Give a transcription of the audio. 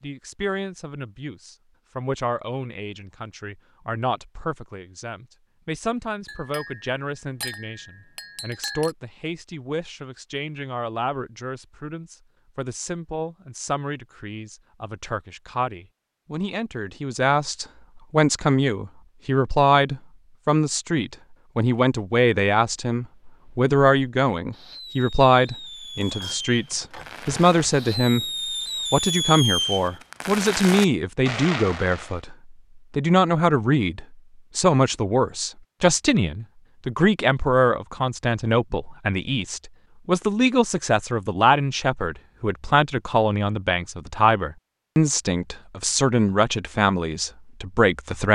the experience of an abuse, from which our own age and country are not perfectly exempt, may sometimes provoke a generous indignation, and extort the hasty wish of exchanging our elaborate jurisprudence for the simple and summary decrees of a Turkish Qadi. When he entered, he was asked, "Whence come you?" He replied, "From the street." When he went away, they asked him, "Whither are you going?" He replied, "Into the streets." His mother said to him, "What did you come here for? What is it to me if they do go barefoot? They do not know how to read. So much the worse." Justinian, the Greek emperor of Constantinople and the East, was the legal successor of the Latin shepherd who had planted a colony on the banks of the Tiber. Instinct of certain wretched families to break the thread.